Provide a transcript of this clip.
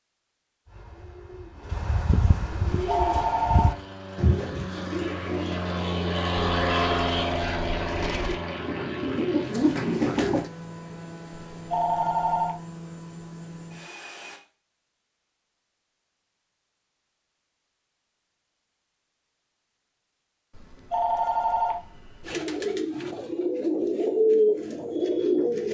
(no speech)